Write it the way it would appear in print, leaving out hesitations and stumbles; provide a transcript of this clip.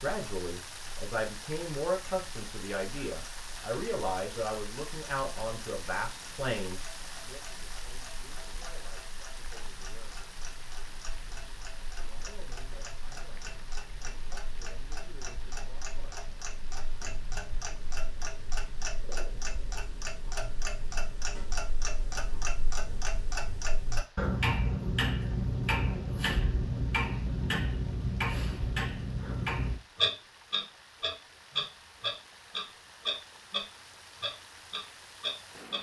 Gradually, as I became more accustomed to the idea, I realized that I was looking out onto a vast plain